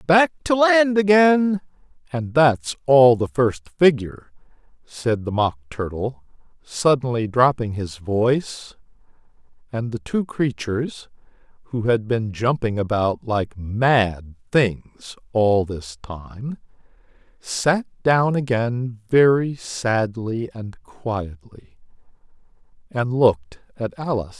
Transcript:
"Back to land again, and that's all the first figure," said the Mock Turtle, suddenly dropping his voice, and the two creatures, who had been jumping about like mad things all this time, sat down again very sadly and quietly, and looked at Alice.